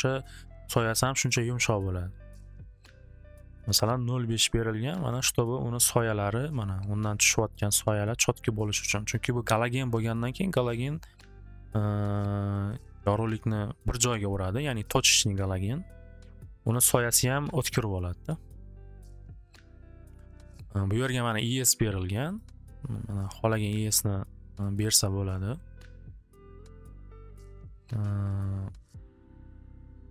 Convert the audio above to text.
o'sha soyasi ham shuncha yumshoq bo'ladi. Masalan 0.5 berilgan, mana shtobi uni soyalari, mana undan tushayotgan soyalar chotki bo'lish uchun. Chunki bu galogen bo'lgandan keyin galogen yorug'likni bir joyga uradi, ya'ni точечный galogen. Uni soyasi ham o'tkir bo'ladi-da. Bu yerga mana ES berilgan. Mana xolagan ES ni bersa bo'ladi.